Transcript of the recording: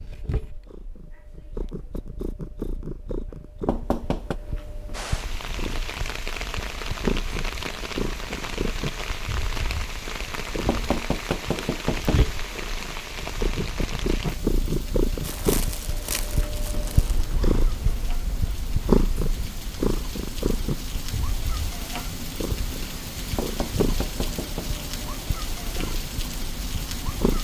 (no speech)